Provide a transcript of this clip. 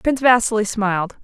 Prince Vasily smiled.